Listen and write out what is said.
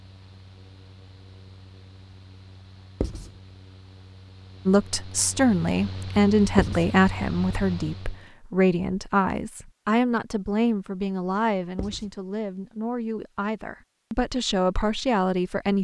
Looked sternly and intently at him with her deep, radiant eyes. I am not to blame for being alive and wishing to live, nor you either. But to show a partiality for anything